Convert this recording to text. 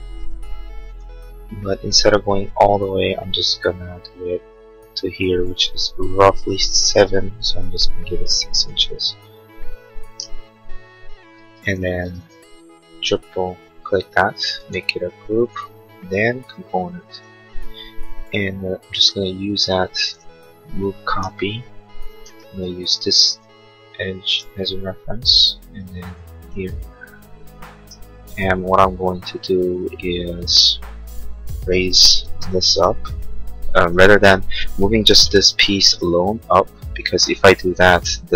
But instead of going all the way, I'm just gonna do it to here, which is roughly 7, so I'm just gonna give it 6 inches. And then triple click that, make it a group, then component. And I'm just gonna use that move copy. I'm gonna use this edge as a reference, and then here. And what I'm going to do is raise this up rather than moving just this piece alone up, because if I do that,